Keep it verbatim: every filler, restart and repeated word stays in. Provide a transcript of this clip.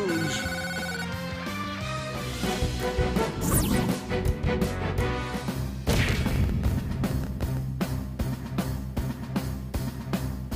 (no speech)